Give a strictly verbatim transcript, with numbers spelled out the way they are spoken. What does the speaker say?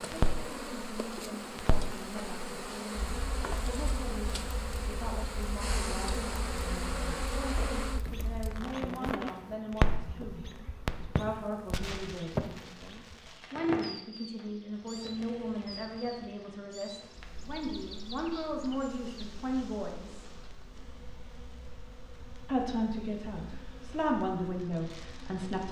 Wendy, he continued in a voice that no woman has ever yet been able to resist. Wendy, one girl is more use than twenty boys. I had time to get out, slam on the window, and snapped